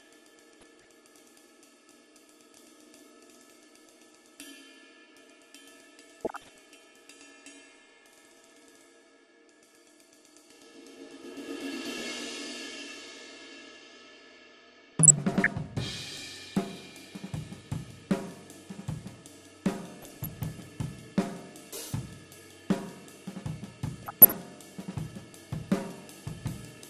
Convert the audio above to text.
(no speech)